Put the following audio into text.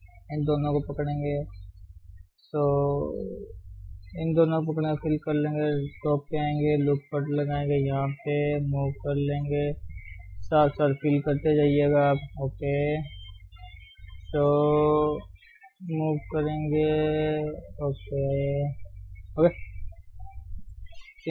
इन दोनों को पकड़ेंगे। सो इन दोनों को पकड़ेंगे, फिल कर लेंगे, टॉप पे आएंगे, लुक कट लगाएंगे, यहाँ पे मूव कर लेंगे, साथ साथ फिल करते जाइएगा आप। ओके, तो मूव करेंगे। ओके।